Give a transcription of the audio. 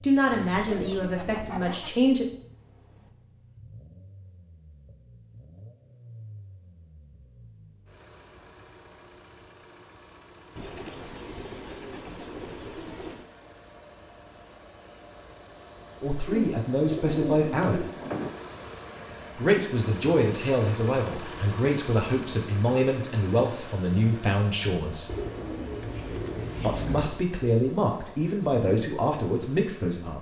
Do not imagine that you have effected much change. Or 3 at no specified hour. Great was the joy that hailed his arrival, and great were the hopes of emolument and wealth on the new-found shores. But it must be clearly marked, even by those who afterwards mixed those arts.